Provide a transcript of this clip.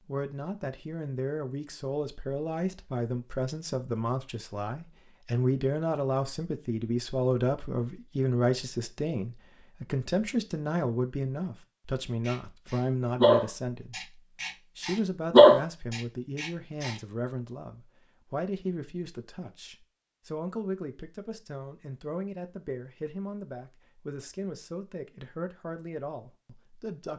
Were it not that here and there a weak soul is paralyzed by the presence of the monstrous lie, and we dare not allow sympathy to be swallowed up, or even righteous disdain, a contemptuous denial would be enough. Touch me not, for I am not yet ascended. She was about to grasp him with the eager hands of reverent love. Why did he refuse to touch? So Uncle Wiggily picked up a stone, and throwing it at the bear, hit him on the back, where the skin was so thick it hurt hardly at all. The duck